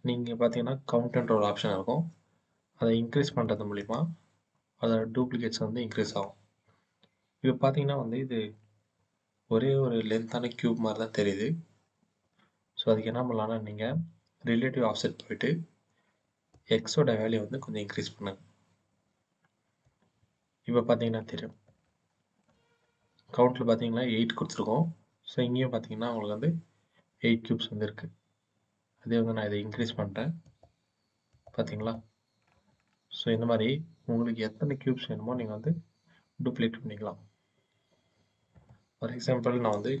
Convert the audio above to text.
நீங்கள் பார்த்தீங்கன்னா கவுண்ட்ன்ற ஒரு ஆப்ஷன் இருக்கும். அதை இன்க்ரீஸ் பண்ணுறது மூலிமா அதோட டூப்ளிகேட்ஸ் வந்து இன்க்ரீஸ் ஆகும். இப்போ பார்த்தீங்கன்னா வந்து இது ஒரே ஒரு லென்த்தான க்யூப் மாதிரி தான் தெரியுது. ஸோ அதுக்கு என்ன பண்ணலான்னா நீங்கள் ரிலேட்டிவ் ஆஃப்செட் போயிட்டு எக்ஸோட வேல்யூ வந்து கொஞ்சம் இன்க்ரீஸ் பண்ணுங்க. இப்போ பார்த்தீங்கன்னா தெரியும் கவுண்டில் பார்த்தீங்கன்னா 8 கொடுத்துருக்கோம். ஸோ இங்கேயும் பார்த்தீங்கன்னா உங்களுக்கு வந்து 8 க்யூப்ஸ் வந்து இருக்குது. அதே வந்து நான் இதை இன்க்ரீஸ் பண்ணுறேன் பார்த்தீங்களா. ஸோ இந்த மாதிரி உங்களுக்கு எத்தனை க்யூப்ஸ் வேணுமோ நீங்கள் வந்து டூப்ளிகேட் பண்ணிக்கலாம். ஃபார் எக்ஸாம்பிள் நான் வந்து